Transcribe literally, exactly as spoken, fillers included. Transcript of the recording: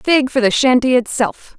Fig for the shanty itself.